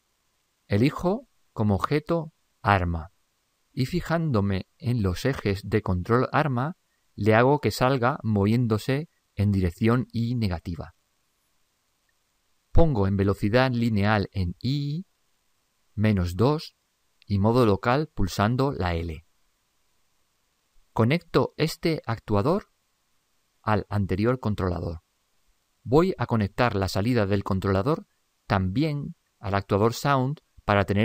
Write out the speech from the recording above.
Elijo como objeto arma y fijándome en los ejes de control arma, le hago que salga moviéndose en dirección Y negativa. Pongo en velocidad lineal en Y, -2 y modo local pulsando la L. Conecto este actuador al anterior controlador. Voy a conectar la salida del controlador también al actuador Sound para tener